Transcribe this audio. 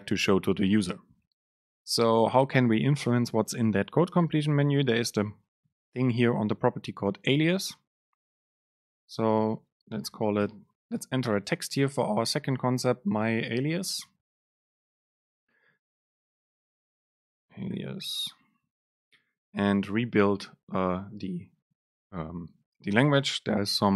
to show to the user. So how can we influence what's in that code completion menu? There is the thing here on the property called alias. So let's enter a text here for our second concept, my alias. And rebuild the language. There is some